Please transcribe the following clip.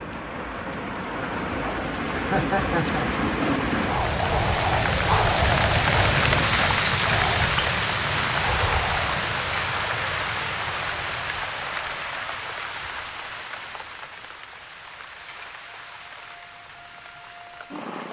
(no speech)